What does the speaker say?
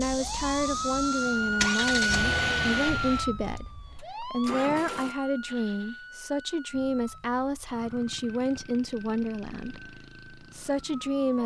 I was tired of wondering and annoying. I went into bed, and there I had a dream, such a dream as Alice had when she went into Wonderland. Such a dream